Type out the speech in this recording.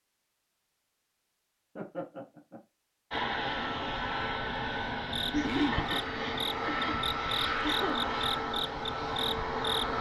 (no speech)